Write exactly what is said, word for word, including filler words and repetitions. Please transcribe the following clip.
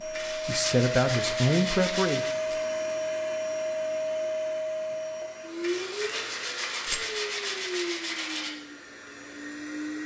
He set about his own preparation.